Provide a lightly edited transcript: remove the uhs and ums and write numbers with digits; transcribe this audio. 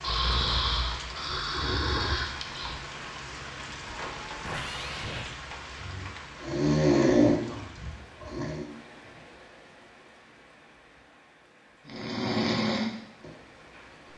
(no speech)